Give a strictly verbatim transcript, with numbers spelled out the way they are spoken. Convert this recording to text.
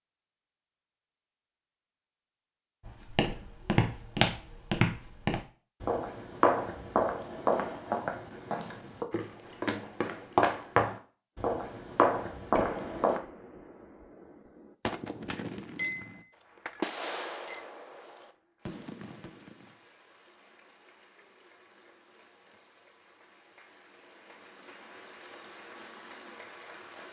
(no speech)